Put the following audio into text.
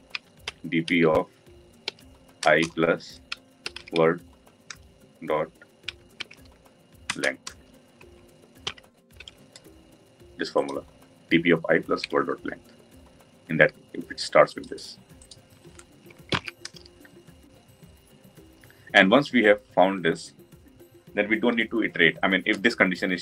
dp of I plus word dot length. This formula, dp of I plus word dot length. In that, if it starts with this. And once we have found this, then we don't need to iterate. I mean, if this condition is